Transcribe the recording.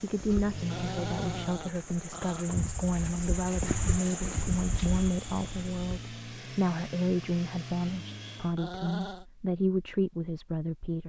She could do nothing to her that would shelter her from discovery and scorn among the relatives and neighbors who once more made all her world. Now her airy dream had vanished. Toddy King, that he would treat with his brother Peter.